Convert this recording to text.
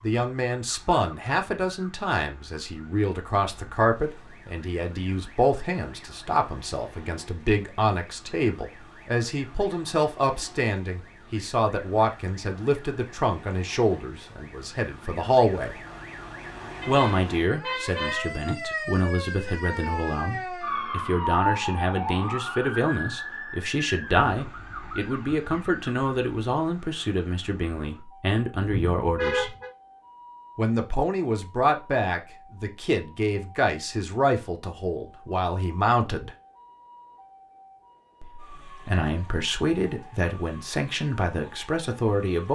The young man spun half a dozen times as he reeled across the carpet, and he had to use both hands to stop himself against a big onyx table. As he pulled himself up standing, he saw that Watkins had lifted the trunk on his shoulders and was headed for the hallway. "Well, my dear," said Mr. Bennet, when Elizabeth had read the note aloud, "if your daughter should have a dangerous fit of illness, if she should die, it would be a comfort to know that it was all in pursuit of Mr. Bingley, and under your orders." When the pony was brought back, the kid gave Geiss his rifle to hold while he mounted. "And I am persuaded that when sanctioned by the express authority of